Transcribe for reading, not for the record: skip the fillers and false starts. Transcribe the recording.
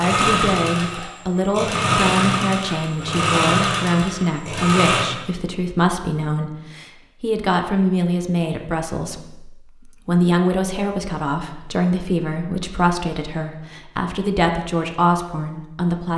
Prior to the day, a little brown hair chain which he wore around his neck, and which, if the truth must be known, he had got from Amelia's maid at Brussels. When the young widow's hair was cut off, during the fever which prostrated her after the death of George Osborne on the